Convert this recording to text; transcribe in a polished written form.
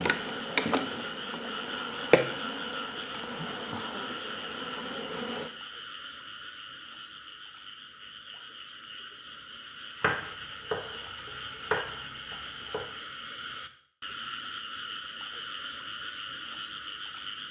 (no speech)